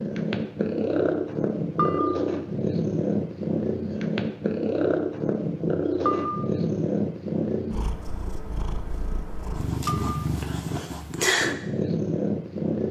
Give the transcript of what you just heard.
(no speech)